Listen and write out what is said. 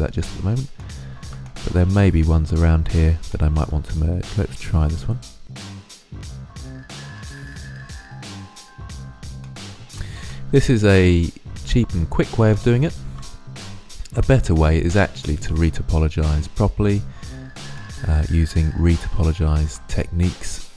that just at the moment. But there may be ones around here that I might want to merge. Let's try this one. This is a cheap and quick way of doing it. A better way is actually to retopologize properly using retopologize techniques